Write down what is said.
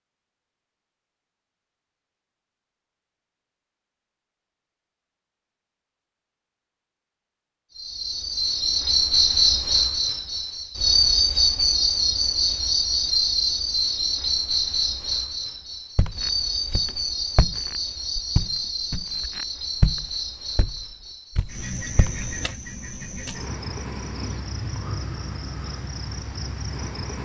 (no speech)